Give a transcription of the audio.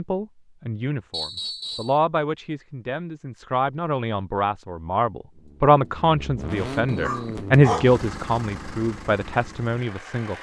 simple and uniform. The law by which he is condemned is inscribed not only on brass or marble, but on the conscience of the offender, and his guilt is calmly proved by the testimony of a single